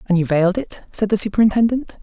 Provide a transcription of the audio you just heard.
And you veiled it, said the superintendent.